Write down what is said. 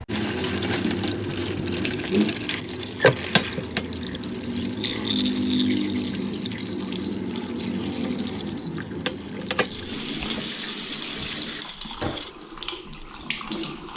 (no speech)